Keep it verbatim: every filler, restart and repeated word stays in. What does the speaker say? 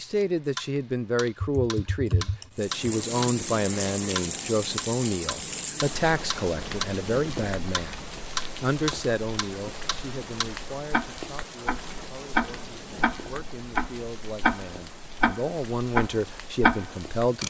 stated that she had been very cruelly treated, that she was owned by a man named Joseph O'Neill, a tax collector and a very bad man. Under said O'Neill, she had been required to chop wood for colored horses and work in the field like a man, and all one winter she had been compelled to